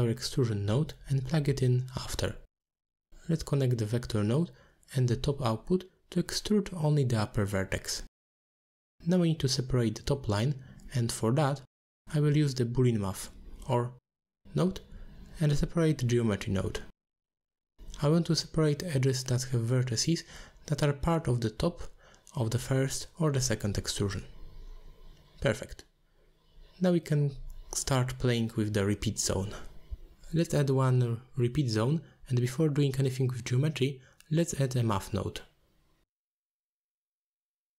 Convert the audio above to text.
our extrusion node and plug it in after. Let's connect the vector node and the top output to extrude only the upper vertex. Now we need to separate the top line, and for that I will use the Boolean math or node and a separate geometry node. I want to separate edges that have vertices that are part of the top of the first or the second extrusion. Perfect. Now we can start playing with the repeat zone. Let's add one repeat zone, and before doing anything with geometry, let's add a math node.